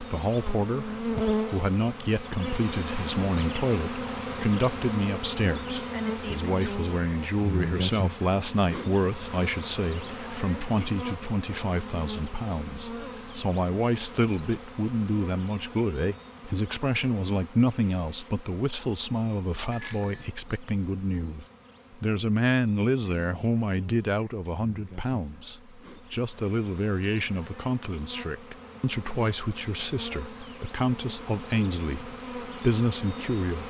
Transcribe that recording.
The hall porter, who had not yet completed his morning toilet, conducted me upstairs. His wife was wearing jewellery herself last night worth, I should say, from £20,000 to £25,000. So my wife's little bit wouldn't do them much good, eh? His expression was like nothing else but the wistful smile of a fat boy expecting good news. There's a man lives there whom I did out of £100. Just a little variation of the confidence trick. Once or twice with your sister, the Countess of Ainsley. Business and curio.